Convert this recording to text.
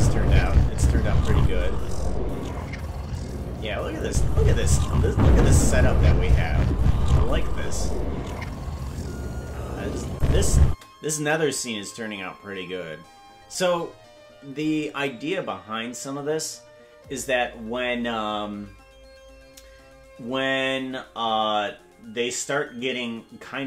It's turned out pretty good. Yeah, look at this. Look at this setup that we have. I like this. This nether scene is turning out pretty good. So, the idea behind some of this is that when they start getting kind